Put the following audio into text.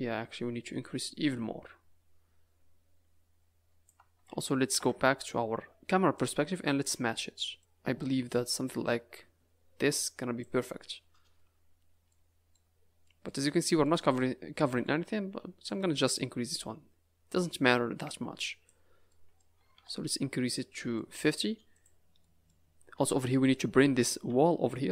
Yeah, actually we need to increase even more. Also, let's go back to our camera perspective and let's match it. I believe that something like this gonna be perfect. But as you can see, we're not covering anything, so I'm gonna just increase this one. It doesn't matter that much. So let's increase it to 50. Also over here we need to bring this wall over here.